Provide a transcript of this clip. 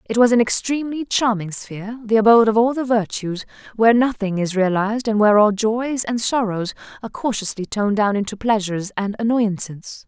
It was an extremely charming sphere, the abode of all the virtues, where nothing is realized and where all joys and sorrows are cautiously toned down into pleasures and annoyances.